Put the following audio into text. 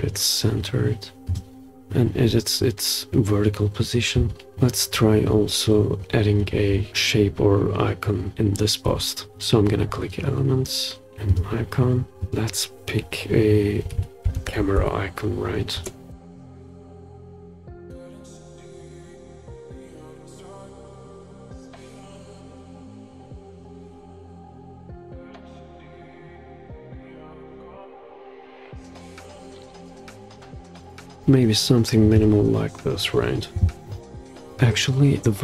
it's centered, and its vertical position. Let's try also adding a shape or icon in this post. So I'm gonna click elements and icon. Let's pick a camera icon, right? Maybe something minimal like this, right? Actually, the